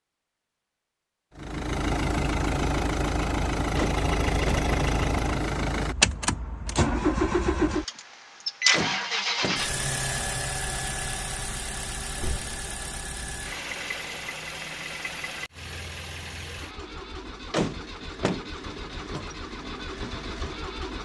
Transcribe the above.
(no speech)